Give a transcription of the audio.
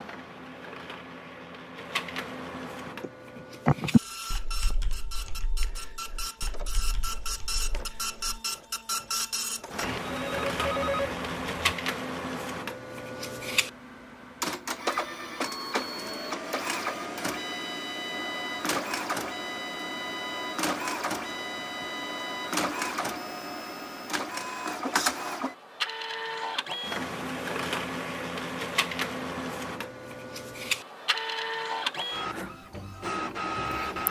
(no speech)